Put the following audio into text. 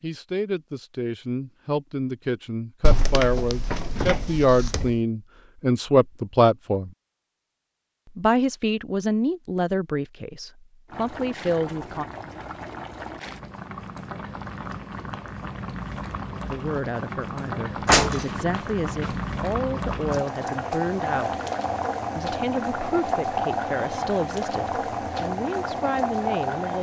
He stayed at the station, helped in the kitchen, cut firewood, kept the yard clean, and swept the platform. By his feet was a neat leather briefcase, plumply filled with contents. The word out of her eyelids. It was exactly as if all the oil had been burned out. It was a tangible proof that Kate Ferris still existed, and re-inscribed the name in the